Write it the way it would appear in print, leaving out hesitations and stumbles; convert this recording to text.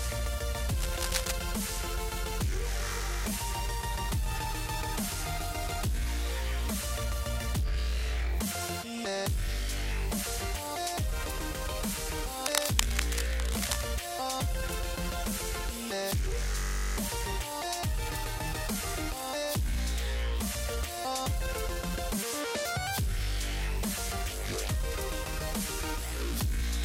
(no speech)